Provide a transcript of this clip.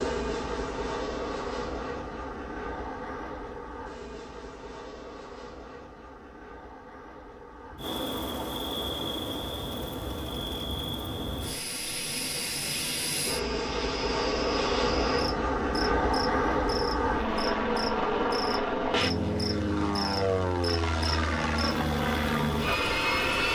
(no speech)